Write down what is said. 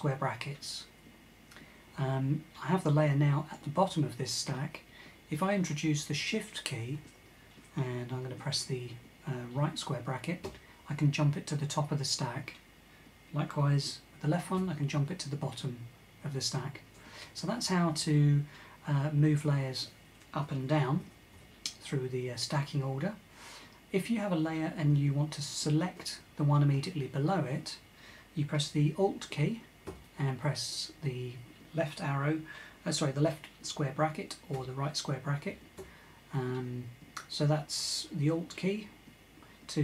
square brackets. I have the layer now at the bottom of this stack. If I introduce the Shift key, and I'm going to press the right square bracket, I can jump it to the top of the stack. Likewise, with the left one, I can jump it to the bottom of the stack. So that's how to move layers up and down through the stacking order. If you have a layer and you want to select the one immediately below it, you press the Alt key and press the left arrow, the left square bracket or the right square bracket. So that's the Alt key